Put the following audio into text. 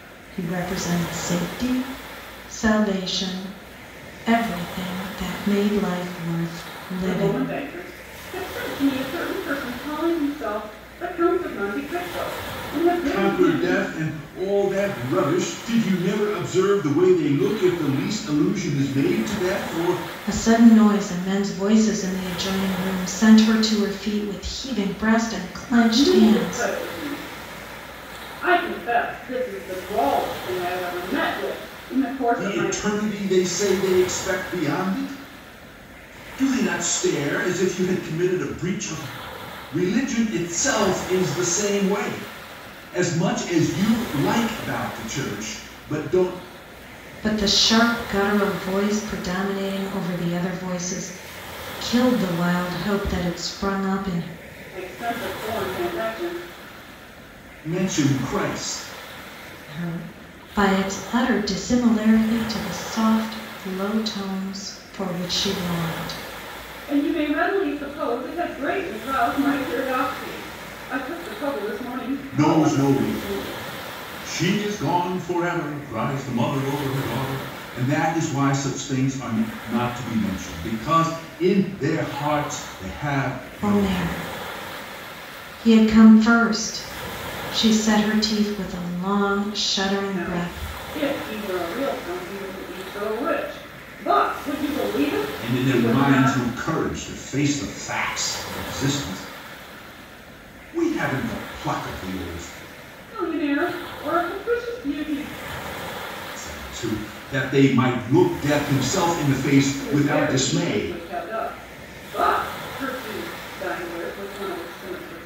He represents safety, salvation, everything that made life worth living. He is a certain person calling himself the Count of Monte Cristo. Conquer death and all that rubbish. Did you never observe the way they look if the least allusion is made to death, or... A sudden noise and men's voices in the adjoining room sent her to her feet with heaving breast and clenched hands. I confess, this is the drollest thing I've ever met with in the course of my... The eternity they say they expect beyond it? Do they not stare as if you had committed a breach of... Religion itself is the same way. As much as you like about the church, but don't... But the sharp, guttural voice predominating over the other voices killed the wild hope that had sprung up in her. Expensive foreign transactions. Mention Christ. Her, by its utter dissimilarity to the soft, low tones for which she longed. And you may readily suppose it had greatly roused my curiosity. I took the trouble this morning. Knows no reason. She is gone forever, cries the mother over her daughter. And that is why such things are not to be mentioned. Because in their hearts they have only her. He had come first. She set her teeth with a long, shuddering breath. If he were a real son, he wouldn't be so rich. But, would you believe it? And in their minds no courage to face the facts of existence. We haven't the pluck of the old millionaire or a capricious beauty. Too, that they might look death himself in the face without dismay. But, Percy Steinway was one of his sinister